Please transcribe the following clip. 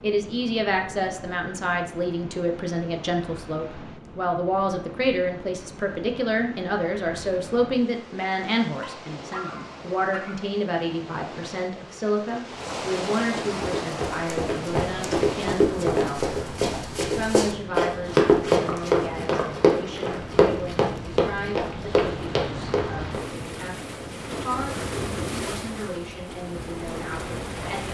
It is easy of access, the mountainsides leading to it presenting a gentle slope, while the walls of the crater, in places perpendicular, in others, are so sloping that man and horse can descend them. The water contained about 85% of silica, with 1 or 2% iron and galena and lithium. From the survivors of the gas exploration, we are going to describe the features of the car, relation, and the known output.